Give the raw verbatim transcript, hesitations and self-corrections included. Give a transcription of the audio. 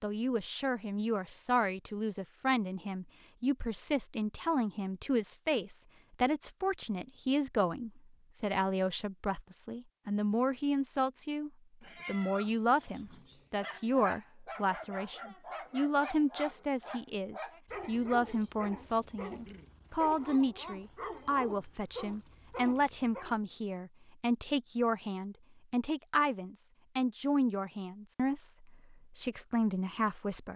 though you assure him you are sorry to lose a friend in him, you persist in telling him to his face that it's fortunate he is going," said Alyosha breathlessly. "And the more he insults you, the more you love him. That's your laceration. You love him just as he is. You love him for insulting you. Call Dmitri. I will fetch him, and let him come here, and take your hand, and take Ivan's, and join your hands." "She exclaimed in a half whisper.